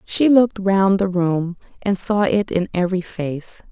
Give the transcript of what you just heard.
She looked round the room and saw it in every face.